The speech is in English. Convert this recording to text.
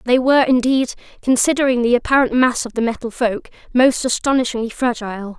They were indeed, considering the apparent mass of the metal folk, most astonishingly fragile.